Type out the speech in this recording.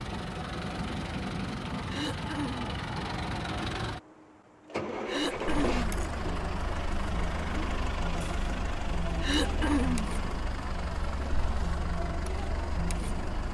(no speech)